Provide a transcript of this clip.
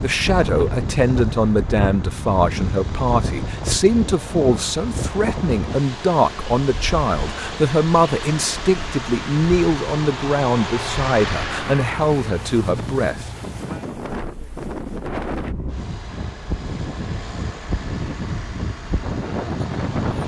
The shadow attendant on Madame Defarge and her party seemed to fall so threatening and dark on the child that her mother instinctively kneeled on the ground beside her and held her to her breast.